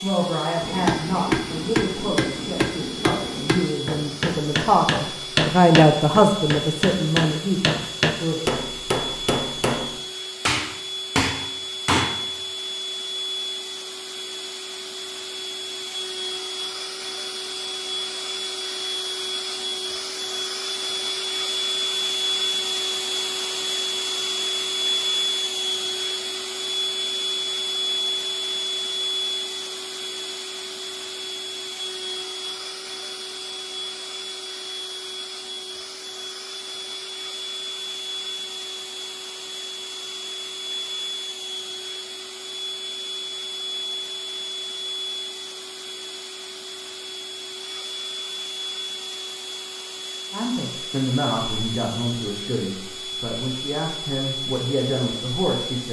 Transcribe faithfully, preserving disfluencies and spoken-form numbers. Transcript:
Moreover, I have had not a little close yet to talk to you than to the Mikado to find out the husband of a certain Monohito would. Then the mouth, when he got home to his goodies. But when she asked him what he had done with the horse, he said,